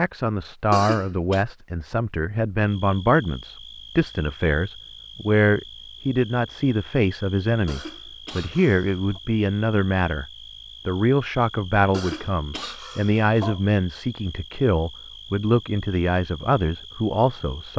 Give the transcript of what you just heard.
Attacks on the Star of the West and Sumter had been bombardments, distant affairs, where he did not see the face of his enemy. But here it would be another matter. The real shock of battle would come, and the eyes of men seeking to kill would look into the eyes of others who also sought